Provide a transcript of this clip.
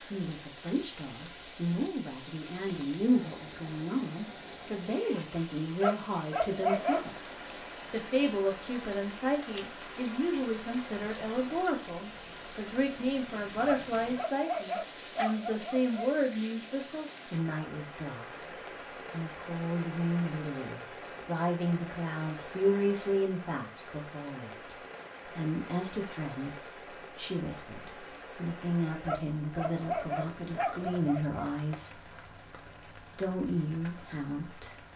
With the French dog, no Raggedy Andy knew what was going on, for they were thinking real hard to themselves. The fable of Cupid and Psyche is usually considered allegorical. The Greek name for a butterfly is Psyche, and the same word means the soul. The night was dark, and a cold wind blew, driving the clouds furiously and fast before it. And as to France, she whispered, looking up at him with a little provocative gleam in her eyes, don't you count?